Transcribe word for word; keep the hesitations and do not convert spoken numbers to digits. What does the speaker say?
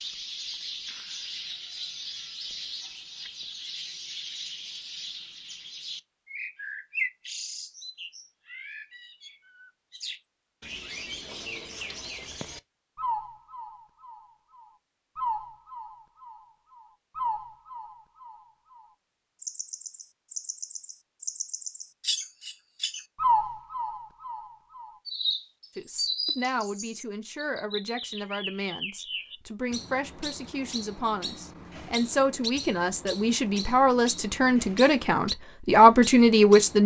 Now would be to ensure a rejection of our demands, to bring fresh persecutions upon us, and so to weaken us that we should be powerless to turn to good account the opportunity which the